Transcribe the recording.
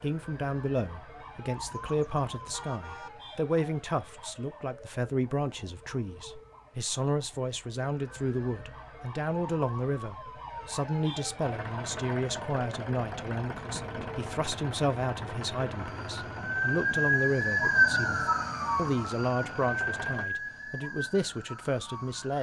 Looking from down below, against the clear part of the sky, their waving tufts looked like the feathery branches of trees. His sonorous voice resounded through the wood and downward along the river, suddenly dispelling the mysterious quiet of night around the cottage. He thrust himself out of his hiding place and looked along the river but could see nothing. All these a large branch was tied, and it was this which had first misled